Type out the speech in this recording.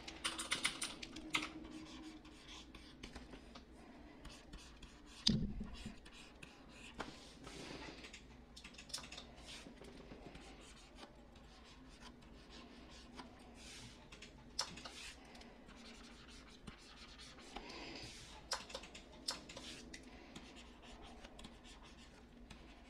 (no speech)